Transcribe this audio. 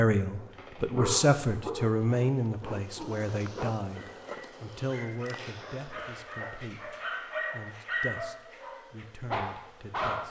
burial, but were suffered to remain in the place where they died until the work of death was complete and dust returned to dust.